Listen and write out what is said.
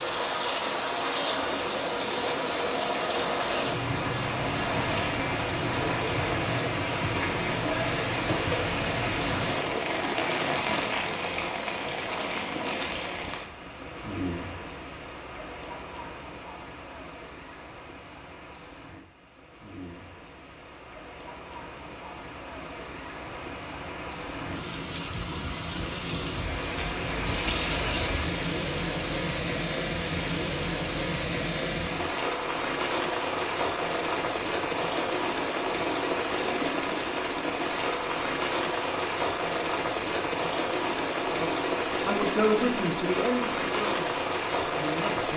I would go with you to the end.